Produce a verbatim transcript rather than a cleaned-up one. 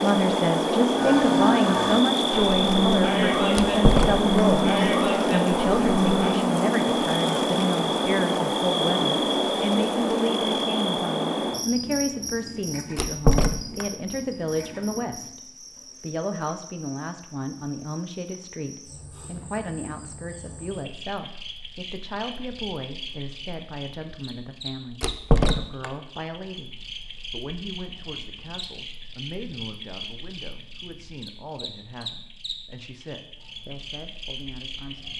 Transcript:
Mother says, just think of buying so much joy and color for twenty cents double roll. And we children think they should never get tired of sitting on the stairs in cold weather and making believe it came time. When the Careys had first seen their future home, they had entered the village from the west, the yellow house being the last one on the elm-shaded street, and quite on the outskirts of Beulah itself. If the child be a boy, it is fed by a gentleman of the family, if a girl, by a lady. But when he went towards the castle, a maiden looked out of a window who had seen all that had happened, and she said, Phil said, holding out his arms